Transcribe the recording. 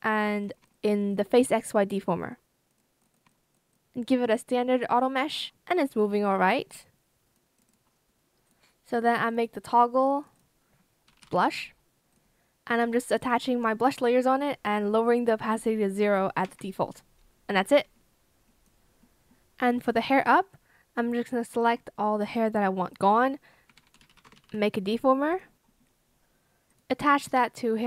and in the Face XY deformer. And give it a standard auto mesh, and it's moving alright. So then I make the toggle blush, and I'm just attaching my blush layers on it and lowering the opacity to 0 at the default. And that's it. And for the hair up, I'm just going to select all the hair that I want gone, make a deformer, attach that to hair